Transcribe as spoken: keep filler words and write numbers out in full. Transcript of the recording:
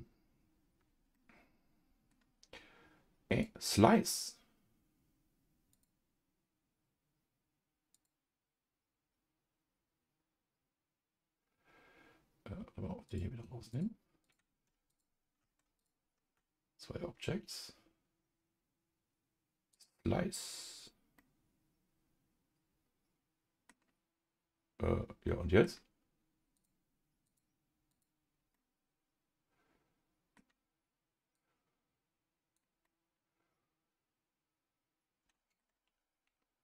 Okay, slice. Äh, aber auch die hier wieder rausnehmen. Zwei Objects. Slice. Äh, ja, und jetzt?